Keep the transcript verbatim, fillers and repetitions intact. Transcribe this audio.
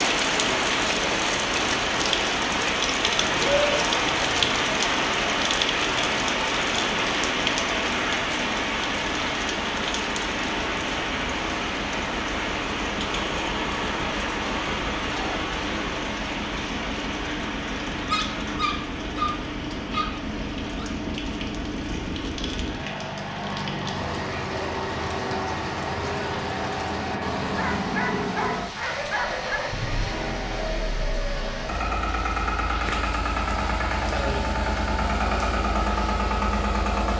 (no speech)